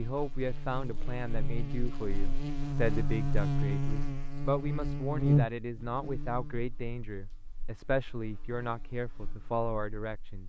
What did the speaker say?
"We hope we have found a plan that may do for you," said the big duck gravely. "But we must warn you that it is not without great danger, especially if you are not careful to follow our directions.